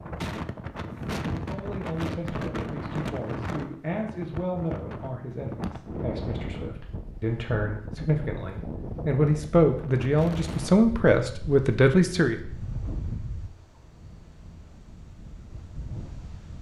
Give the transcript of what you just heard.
Calling only Mr. Swift too far, who, as is well known, are his enemies, asked Mr. Swift, in turn, significantly. And when he spoke, the geologist was so impressed with the deadly seriousness